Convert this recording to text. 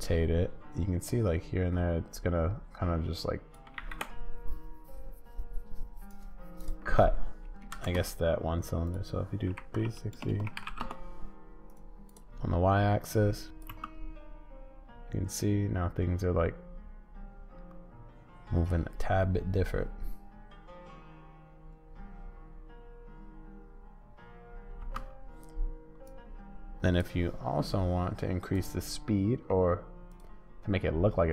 rotate it, you can see like here and there, it's gonna kind of just like cut, I guess, that one cylinder. So if you do 360 on the y-axis, you can see now things are like moving a tad bit different. Then if you also want to increase the speed or to make it look like